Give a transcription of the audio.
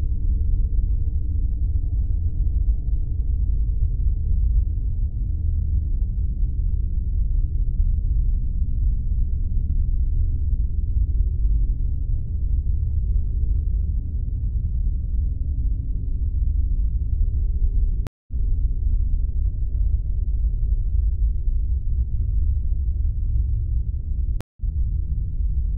(no speech)